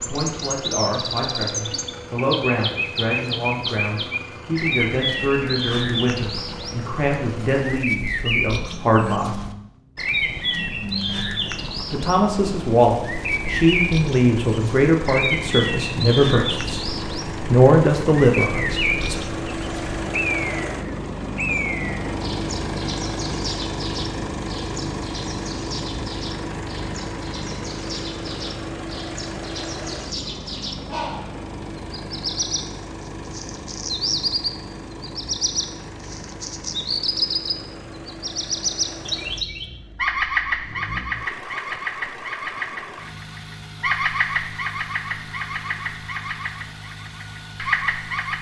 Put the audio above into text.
Points selected are 5 crescents, below ground, dragging along the ground, keeping their dense verdure during the winter, and crammed with dead leaves from the oak's hard moss. The Thomisus' wall, sheathed in leaves over the greater part of its surface, never bursts, nor does the lid rise.